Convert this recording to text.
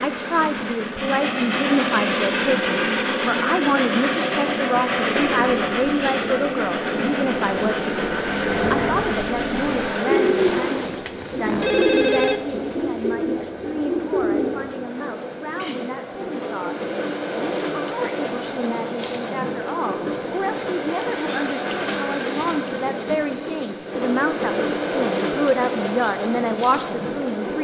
I tried to be as polite and dignified as I could be, for I wanted Mrs. Chester Ross to think I was a ladylike little girl, even if I wasn't. I thought of it next morning and ran to the and I knew that he had my extreme horror at finding a mouse drowned in that pudding sauce. You are able to imagine things after all, or else you'd never have understood how I longed for that very thing. The mouse out with the spoon and threw it out in the yard, and then I washed the spoon